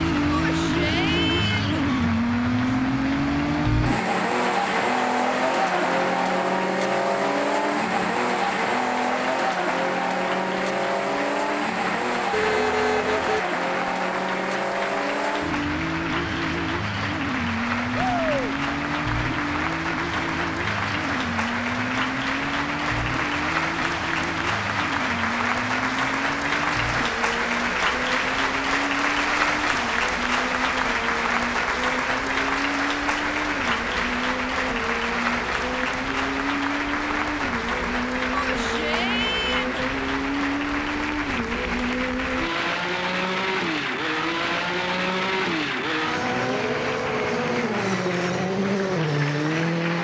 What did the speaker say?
(no speech)